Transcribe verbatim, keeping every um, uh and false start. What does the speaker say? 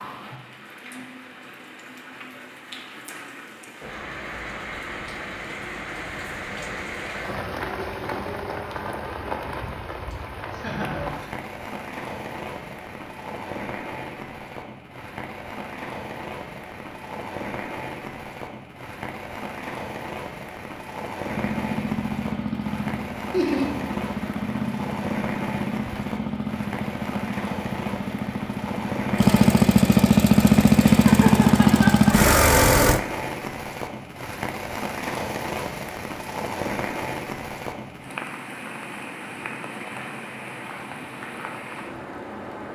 (no speech)